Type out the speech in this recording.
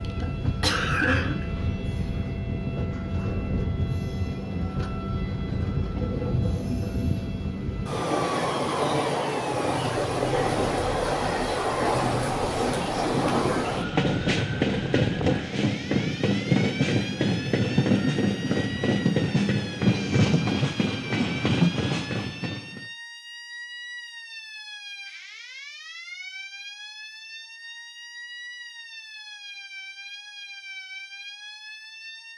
(no speech)